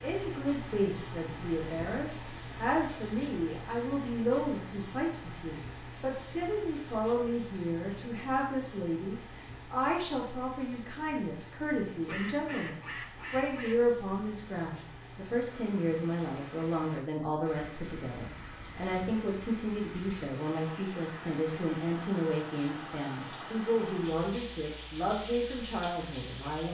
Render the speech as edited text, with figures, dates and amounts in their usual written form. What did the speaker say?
In good faith, said Cleomenes, as for me, I will be loath to fight with you, but sithen you follow me here to have this lady, I shall proffer you kindness, courtesy, and gentleness, right here upon this ground. The first 10 years of my life were longer than all the rest put together, and I think would continue to be so were my future extended to an Antinoachian family. Uzul, who yonder sits, loves me from childhood, and I